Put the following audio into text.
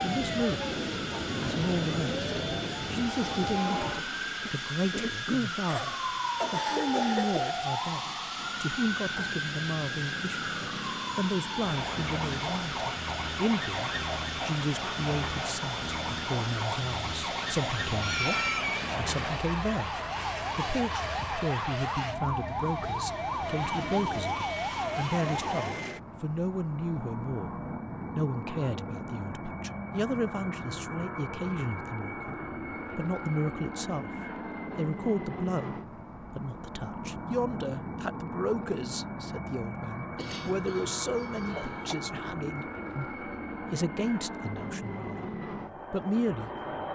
Original small words. Jesus didn't look at the great work of the Father. For how many more are there to whom God has given the marvelling vision than those blind who were made right? In him, Jesus created sight in poor men's eyes. Something came here, and something came there. The poor who had been found at the broker's came to the broker's again, and there is trouble, for no one knew her more. No one cared about the old picture. The other evangelists relate the occasion of the miracle, but not the miracle itself. They record the blow, but not the touch. "Yonder, at the broker's," said the old man, "where there are so many pictures hanging," is against the notion rather, but merely